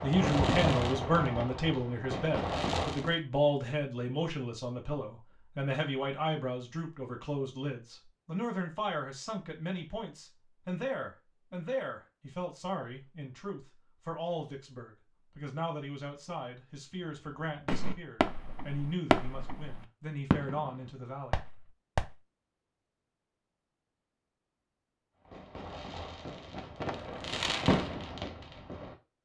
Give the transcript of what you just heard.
The usual candle was burning on the table near his bed, but the great bald head lay motionless on the pillow, and the heavy white eyebrows drooped over closed lids. The northern fire has sunk at many points, and there, he felt sorry, in truth, for all Vicksburg, because now that he was outside, his fears for Grant disappeared, and he knew that he must win. Then he fared on into the valley.